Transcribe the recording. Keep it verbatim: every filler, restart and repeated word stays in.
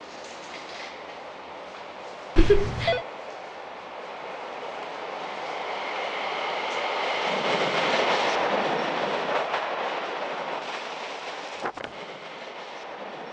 (no speech)